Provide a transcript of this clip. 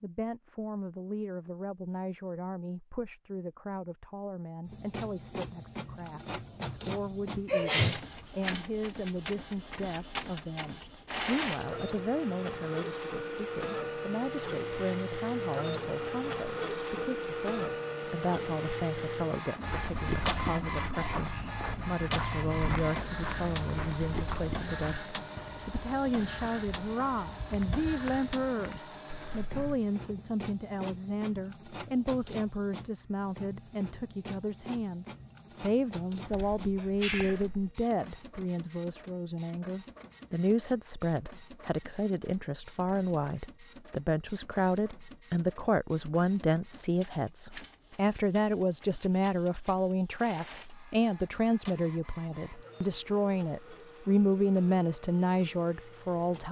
The bent form of the leader of the rebel Nyjord army pushed through the crowd of taller men until he stood next to Craft. The score would be even, and his and the distant death avenged. Meanwhile, at the very moment her ladyship was speaking, the magistrates were in the town hall in full concert, the case before it. And that's all the thanks a fellow gets for taking a positive pressure, muttered Mr. Roland York as he sullenly resumed his place at the desk. The battalion shouted, "Hurrah!" and "Vive l'Empereur!" Napoleon said something to Alexander, and both emperors dismounted and took each other's hands. Save them, they'll all be radiated and dead. Brienne's voice rose in anger. The news had spread, had excited interest far and wide. The bench was crowded, and the court was one dense sea of heads. After that, it was just a matter of following tracks and the transmitter you planted, destroying it, removing the menace to Nyjord for all time.